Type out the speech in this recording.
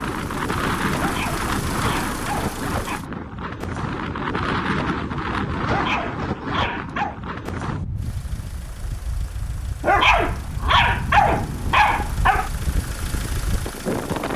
(no speech)